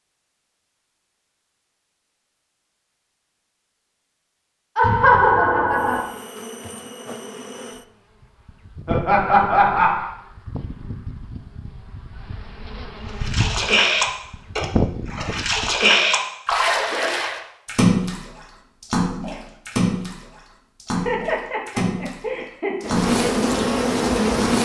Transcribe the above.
(no speech)